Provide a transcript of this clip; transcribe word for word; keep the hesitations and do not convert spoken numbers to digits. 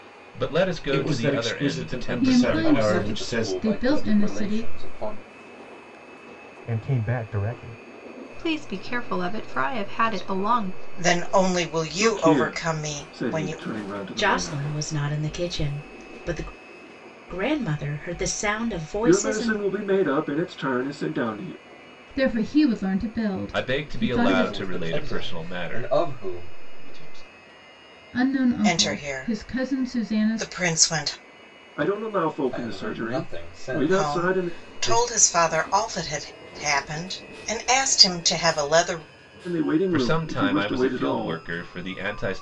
But let us go it to the other end of the ten percent power which says they built in the city and came back directly. Please be careful of it, for I have had it along. Then only will you overcome me when you... Jocelyn was not in the kitchen, but the grandmother heard the sound of voices. Your medicine and... will be made up in its turn and sent down to you. Therefore he would learn to build. I beg to be allowed to relate a personal matter. And of whom? Unknown uncle. Enter here. His cousin Susanna's... The prince went. I don't allow folk in the surgery. Wait outside and... Told his father all that had happened, and asked him to have a leather... In the waiting room. For some time I was a field worker for the anti